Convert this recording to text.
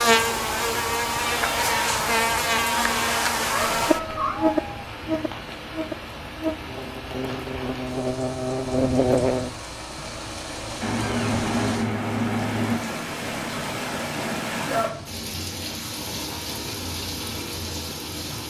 (no speech)